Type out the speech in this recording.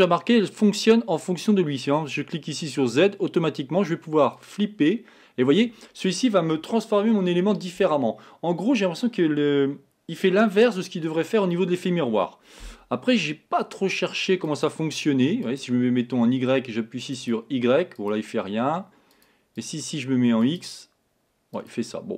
Remarquez, elle fonctionne en fonction de lui. Si je clique ici sur Z, automatiquement, je vais pouvoir flipper. Et vous voyez, celui-ci va me transformer mon élément différemment. En gros, j'ai l'impression qu'il fait l'inverse de ce qu'il devrait faire au niveau de l'effet miroir. Après, j'ai pas trop cherché comment ça fonctionnait. Vous voyez, si je me mets, mettons, en Y et j'appuie ici sur Y, bon là, il fait rien. Et si je me mets en X, ouais, il fait ça. Bon,